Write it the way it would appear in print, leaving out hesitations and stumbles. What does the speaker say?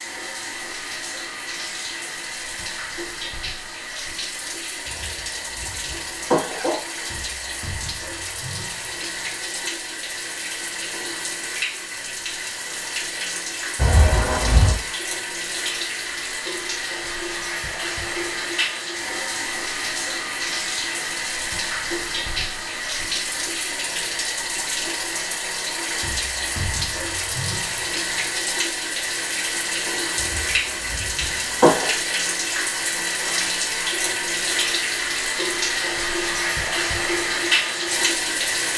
(no speech)